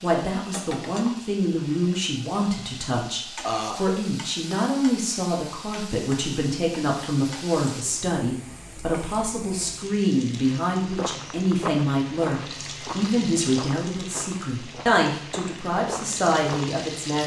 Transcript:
Why, that was the one thing in the room she wanted to touch. For each, she not only saw the carpet which had been taken up from the floor of the study, but a possible screen behind which anything might lurk, even his redoubtable secret. 9. To deprive society of its